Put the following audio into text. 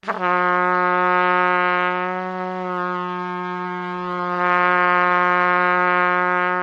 (no speech)